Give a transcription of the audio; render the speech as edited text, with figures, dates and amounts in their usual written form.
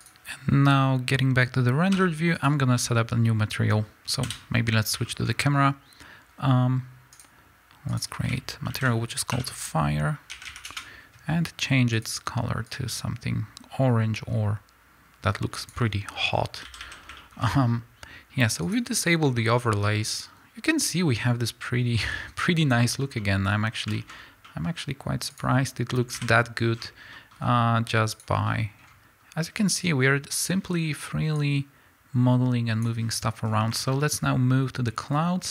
And now getting back to the rendered view, I'm gonna set up a new material. So maybe let's switch to the camera. Let's create a material which is called fire and change its color to something orange, or that looks pretty hot. Yeah, so we disable the overlays. You can see we have this pretty nice look again. I'm actually quite surprised it looks that good just by, as you can see, we are simply freely modeling and moving stuff around. So let's now move to the clouds